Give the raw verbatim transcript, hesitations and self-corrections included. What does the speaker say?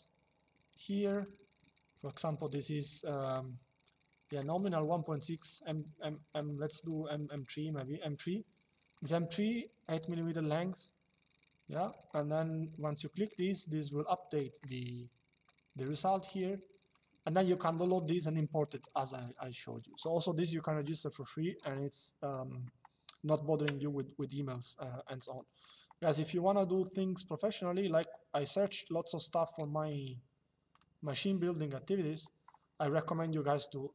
here. For example, this is um, yeah, nominal one point six m, m, m, let's do m, m3, maybe m three. This m three, eight millimeter length. Yeah, and then once you click this, this will update the, the result here. And then you can download this and import it as I, I showed you. So also this you can register for free, and it's um, not bothering you with, with emails uh, and so on. Guys, if you want to do things professionally, like I searched lots of stuff for my machine building activities, I recommend you guys to